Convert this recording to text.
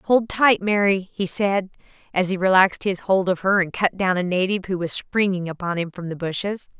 "Hold tight, Mary," he said, as he relaxed his hold of her and cut down a native who was springing upon him from the bushes.